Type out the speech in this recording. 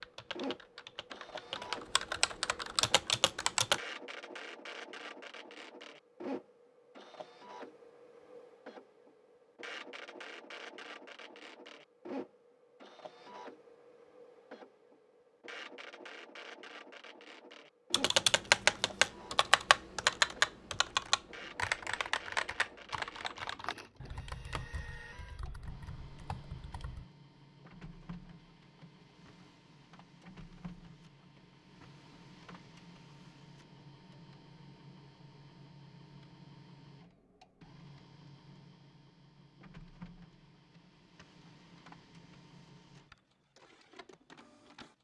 (no speech)